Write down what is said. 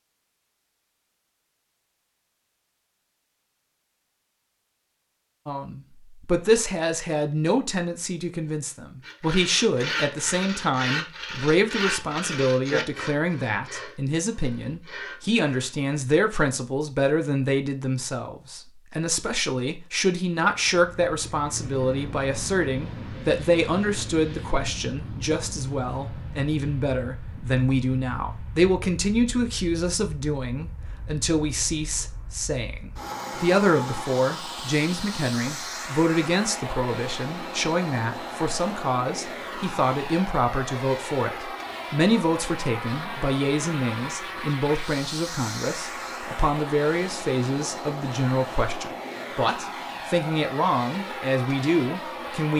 But this has had no tendency to convince them. Well, he should, at the same time, brave the responsibility of declaring that, in his opinion, he understands their principles better than they did themselves. And especially, should he not shirk that responsibility by asserting that they understood the question just as well, and even better, than we do now. They will continue to accuse us of doing until we cease saying. The other of the four, James McHenry, voted against the prohibition, showing that, for some cause, he thought it improper to vote for it. Many votes were taken, by yeas and nays, in both branches of Congress, upon the various phases of the general question. But, thinking it wrong, as we do, can we